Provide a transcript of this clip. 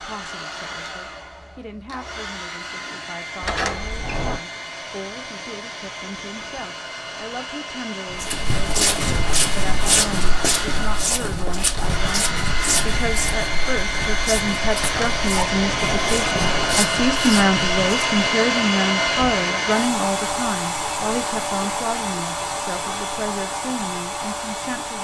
Possible, said Richard. He didn't have 365 thoughts in a minute, or he could have kept them to himself. I loved her tenderly, but at that moment it was not her warmth I wanted, because at first her presence had struck me as a mystification. I seized him round the waist and carried him round the parlor, running all the time, while he kept on flogging me, exulted the pleasure of seeing me, and content to